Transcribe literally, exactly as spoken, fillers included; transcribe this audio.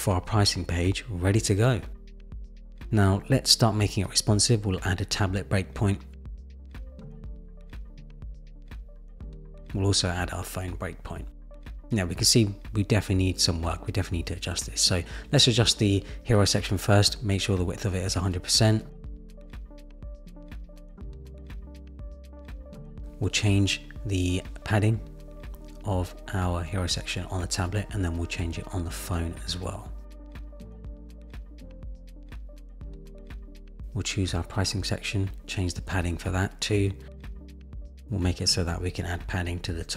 for our pricing page ready to go. Now let's start making it responsive. We'll add a tablet breakpoint. We'll also add our phone breakpoint. Now we can see we definitely need some work. We definitely need to adjust this. So let's adjust the hero section first. Make sure the width of it is one hundred percent. We'll change the padding of our hero section on the tablet, and then we'll change it on the phone as well. We'll choose our pricing section, change the padding for that too. We'll make it so that we can add padding to the top.